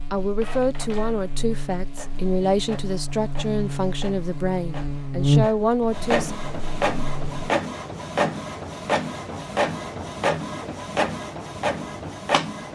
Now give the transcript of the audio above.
I will refer to 1 or 2 facts in relation to the structure and function of the brain, and show 1 or 2